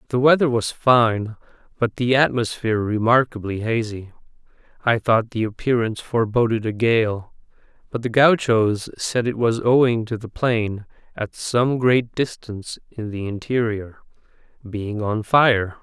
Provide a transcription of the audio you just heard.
The weather was fine, but the atmosphere remarkably hazy. I thought the appearance foreboded a gale, but the gauchos said it was owing to the plane, at some great distance in the interior, being on fire.